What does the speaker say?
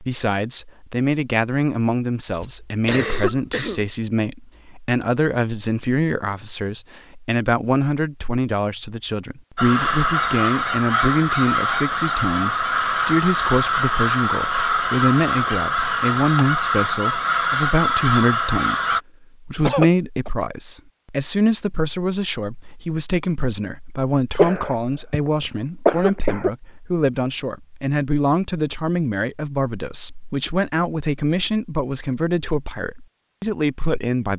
Besides, they made a gathering among themselves, and made a present to Stacy's mate, and other of his inferior officers, and about $120 to the children. Reed, with his gang and a brigantine of 60 tons, steered his course for the Persian Gulf, where they met a grab, a one-mast vessel of about 200 tons, which was made a prize. As soon as the purser was ashore, he was taken prisoner by one Tom Collins, a Welshman, born in Pembroke, who lived on shore, and had belonged to the Charming Mary of Barbados, which went out with a commission but was converted to a pirate. Immediately put in by